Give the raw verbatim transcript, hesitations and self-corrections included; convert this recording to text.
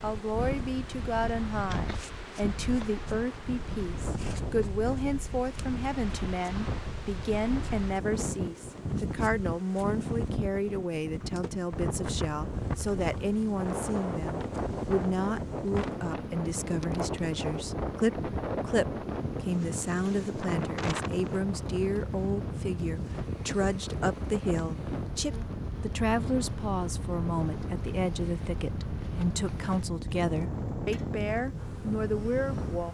All glory be to God on high, and to the earth be peace. Goodwill henceforth from heaven to men, begin and never cease. The cardinal mournfully carried away the telltale bits of shell, so that anyone seeing them would not look up and discover his treasures. Clip, clip came the sound of the planter as Abram's dear old figure trudged up the hill. Chip! The travelers paused for a moment at the edge of the thicket and took counsel together. Great Bear, nor the werewolf